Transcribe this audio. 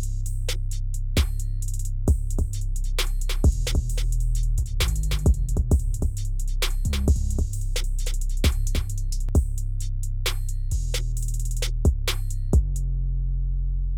(no speech)